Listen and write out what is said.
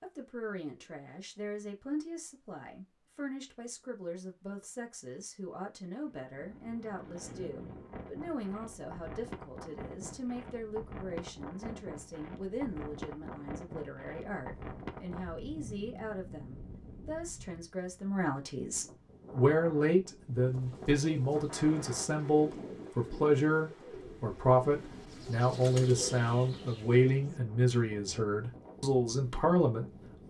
Of the prurient trash there is a plenteous supply, furnished by scribblers of both sexes who ought to know better, and doubtless do, but knowing also how difficult it is to make their lucubrations interesting within the legitimate lines of literary art, and how easy out of them. Thus transgress the moralities. Where late the busy multitudes assembled for pleasure or profit, now only the sound of wailing and misery is heard. In Parliament